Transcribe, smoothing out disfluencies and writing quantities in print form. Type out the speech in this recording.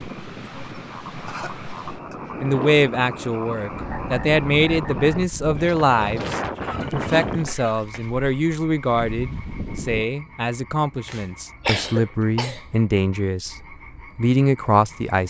in the way of actual work, that they had made it the business of their lives to perfect themselves in what are usually regarded, say, as accomplishments, are slippery and dangerous, leading across the ice